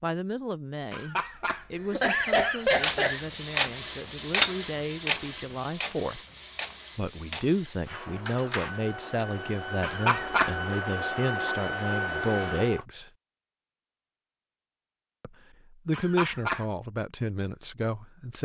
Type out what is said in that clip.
By the middle of May, it was the consensus of the veterinarians that delivery day would be July 4th. But we do think we know what made Sally give that number and made those hens start laying gold eggs. The commissioner called about 10 minutes ago and said